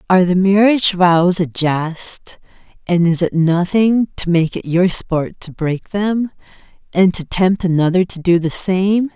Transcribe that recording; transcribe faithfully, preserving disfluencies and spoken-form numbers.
Are the marriage vows a jest, and is it nothing to make it your sport to break them, and to tempt another to do the same?